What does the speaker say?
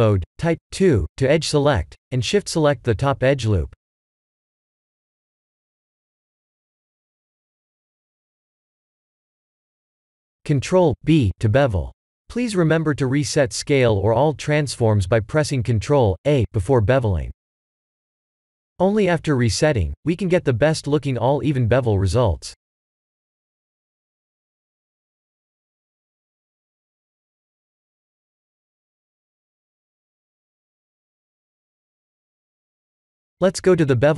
mode, type 2, to edge select, and shift select the top edge loop. Ctrl B to bevel. Please remember to reset scale or all transforms by pressing Ctrl A before beveling. Only after resetting, we can get the best looking all even bevel results. Let's go to the bevel